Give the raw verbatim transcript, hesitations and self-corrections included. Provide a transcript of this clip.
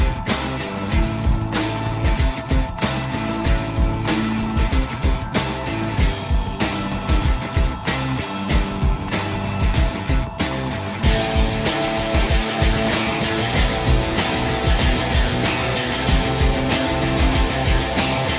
(no speech)